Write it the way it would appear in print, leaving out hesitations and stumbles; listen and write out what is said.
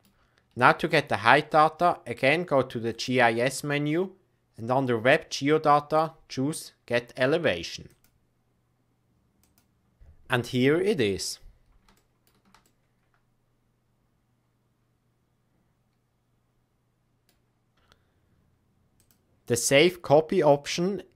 Now to get the height data, again go to the GIS menu and under Web Geodata choose Get Elevation. And here it is. The Save Copy option